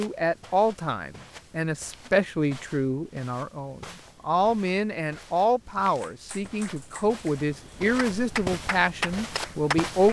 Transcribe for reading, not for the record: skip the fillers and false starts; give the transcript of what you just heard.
at all times, and especially true in our own. All men and all powers seeking to cope with this irresistible passion will be